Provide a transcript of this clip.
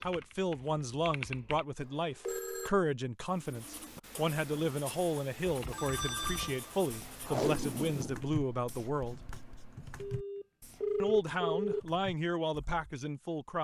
how it filled one's lungs and brought with it life, courage, and confidence. One had to live in a hole in a hill before he could appreciate fully the blessed winds that blew about the world. An old hound, lying here while the pack is in full cry.